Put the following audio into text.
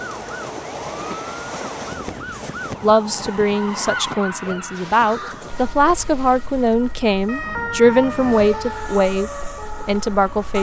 loves to bring such coincidences about, the Flask of Harquinone came, driven from wave to wave, into Barkilphedro's